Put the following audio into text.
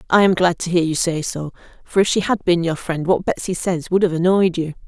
I am glad to hear you say so, for if she had been your friend, what Betsy says would have annoyed you.